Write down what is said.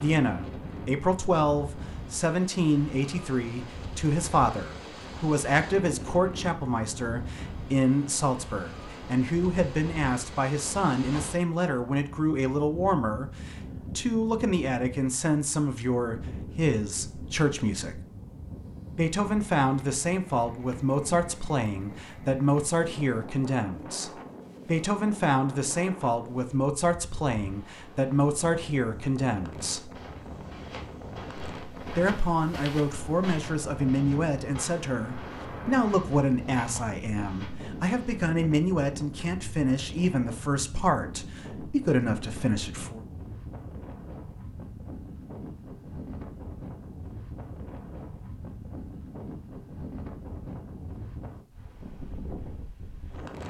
Vienna, April 12, 1783, to his father, who was active as court chapelmeister in Salzburg, and who had been asked by his son in the same letter when it grew a little warmer to look in the attic and send some of his church music. Beethoven found the same fault with Mozart's playing that Mozart here condemns. Beethoven found the same fault with Mozart's playing that Mozart here condemns. Thereupon I wrote 4 measures of a minuet and said to her, "Now look what an ass I am. I have begun a minuet and can't finish even the first part. Be good enough to finish it for..."